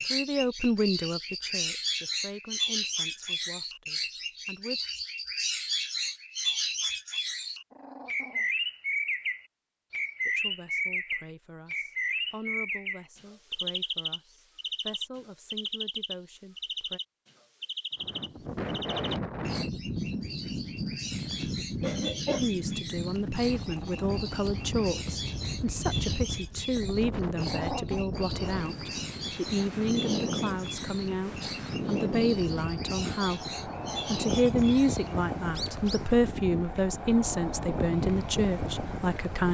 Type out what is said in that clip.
Through the open window of the church the fragrant incense was wafted, and with spiritual vessel, pray for us. Honourable vessel, pray for us. Vessel of singular devotion, pray. Used to do on the pavement with all the coloured chalks, and such a pity too, leaving them there to be all blotted out, the evening and the clouds coming out, and the Bailey light on Howth, and to hear the music like that, and the perfume of those incense they burned in the church, like a kind